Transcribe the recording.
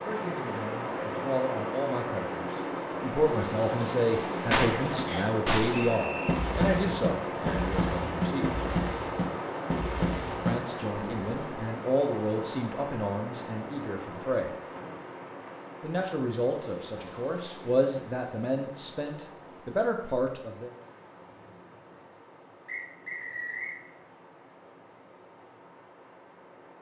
Well, on all my partners, report myself and say, "Have patience, and I will pay thee all." And I did so, and was well received. France joined England, and all the world seemed up in arms and eager for the fray. The natural result of such a course was that the men spent the better part of their